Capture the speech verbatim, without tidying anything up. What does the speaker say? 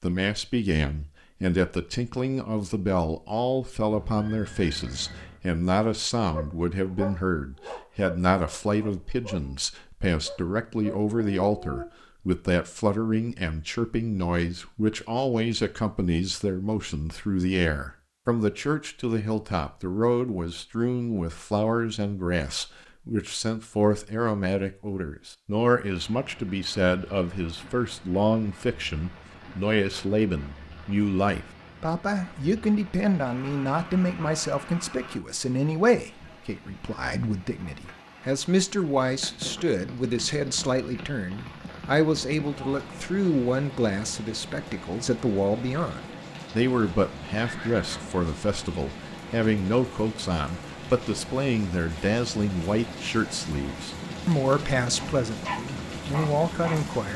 The Mass began, and at the tinkling of the bell all fell upon their faces, and not a sound would have been heard, had not a flight of pigeons passed directly over the altar, with that fluttering and chirping noise which always accompanies their motion through the air. From the church to the hilltop the road was strewn with flowers and grass, which sent forth aromatic odors. Nor is much to be said of his first long fiction, Neues Leben, New Life. Papa, you can depend on me not to make myself conspicuous in any way, Kate replied with dignity. As Mister Weiss stood with his head slightly turned, I was able to look through one glass of his spectacles at the wall beyond. They were but half-dressed for the festival, having no coats on, but displaying their dazzling white shirt sleeves. Moore passed pleasantly, and Walcott inquired